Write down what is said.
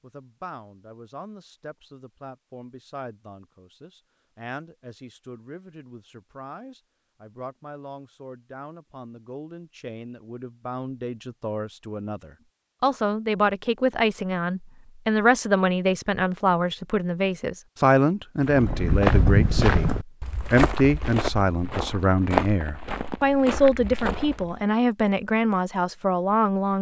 With a bound I was on the steps of the platform beside Don Cosus, and, as he stood riveted with surprise, I brought my long sword down upon the golden chain that would have bound Dejotharis to another. Also, they bought a cake with icing on, and the rest of the money they spent on flowers to put in the vases. Silent and empty lay the great city. Empty and silent the surrounding air. Finally sold to different people, and I have been at Grandma's house for a long